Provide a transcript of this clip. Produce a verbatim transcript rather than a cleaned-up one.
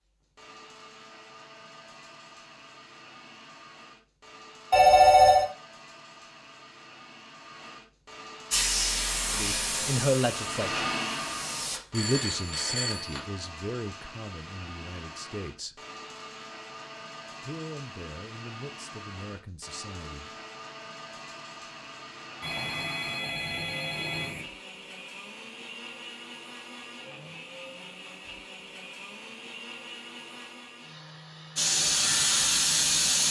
In her legislature. Religious insanity is very common in the United States. Here and there, in the midst of American society.